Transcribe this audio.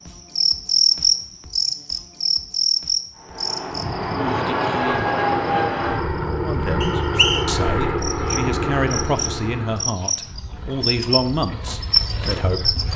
Say she has carried a prophecy in her heart all these long months, said Hope.